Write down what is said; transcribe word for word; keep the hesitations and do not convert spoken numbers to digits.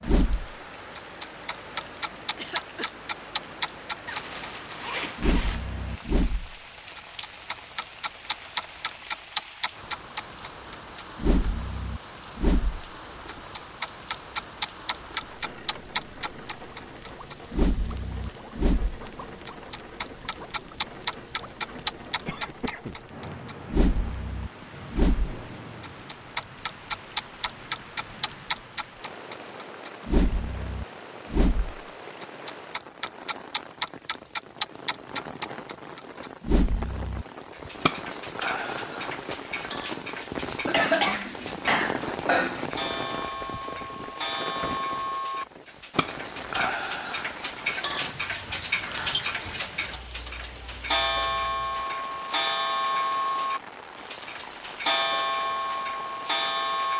(no speech)